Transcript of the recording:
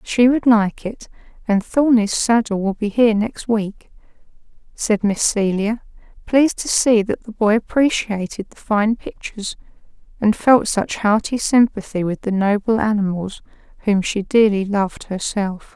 She would like it, and Thorny's saddle will be here next week," said Miss Celia, pleased to see that the boy appreciated the fine pictures, and felt such hearty sympathy with the noble animals whom she dearly loved herself.